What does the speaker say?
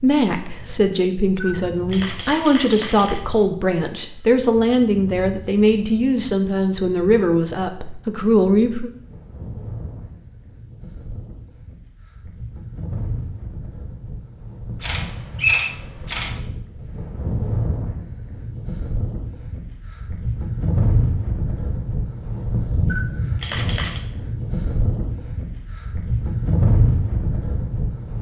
"Mac," said J. Pinkney suddenly, "I want you to stop at Cold Branch. There's a landing there that they made to use sometimes when the river was up." A cruel reaper.